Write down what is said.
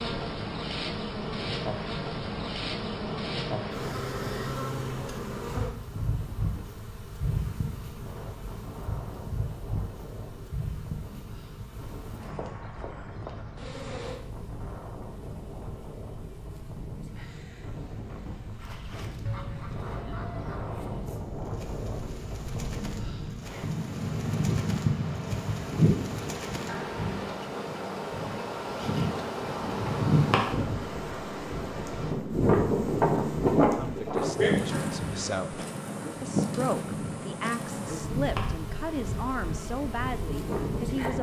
South. With the stroke, the axe slipped and cut his arm so badly that he was